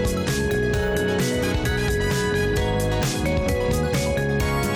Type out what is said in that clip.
(no speech)